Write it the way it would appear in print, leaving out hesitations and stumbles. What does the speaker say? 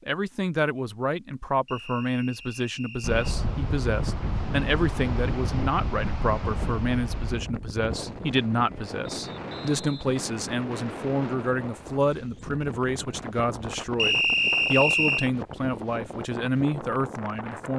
Everything that it was right and proper for a man in his position to possess, he possessed, and everything that it was not right and proper for a man in his position to possess, he did not possess. Distant places, and was informed regarding the flood and the primitive race which the gods destroyed. He also obtained the plant of life, which his enemy, the Earthline, in the form